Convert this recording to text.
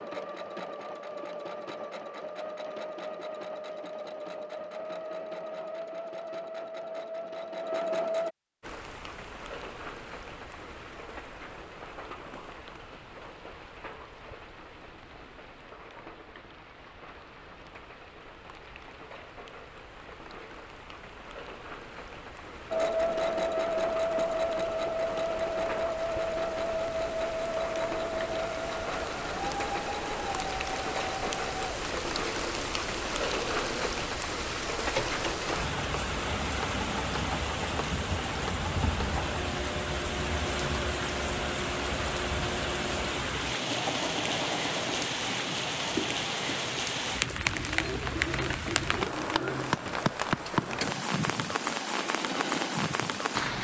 (no speech)